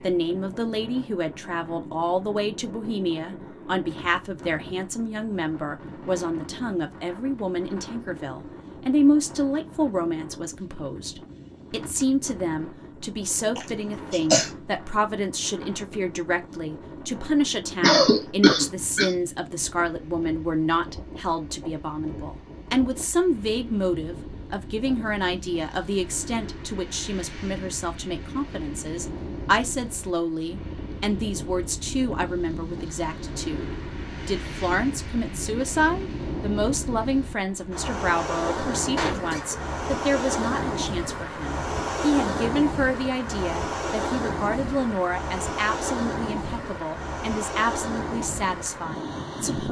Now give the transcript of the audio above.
the name of the lady who had traveled all the way to Bohemia on behalf of their handsome young member was on the tongue of every woman in Tankerville, and a most delightful romance was composed. It seemed to them to be so fitting a thing that Providence should interfere directly to punish a town in which the sins of the Scarlet Woman were not held to be abominable, and with some vague motive of giving her an idea of the extent to which she must permit herself to make confidences, I said slowly, and these words too I remember with exactitude, "Did Florence commit suicide?" The most loving friends of Mr. Browborough perceived at once that there was not a chance for him. He had given her the idea that he regarded Lenora as absolutely impeccable and as absolutely satisfied.